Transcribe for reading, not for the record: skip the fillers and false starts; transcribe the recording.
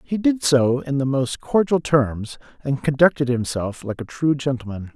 He did so in the most cordial terms, and conducted himself like a true gentleman.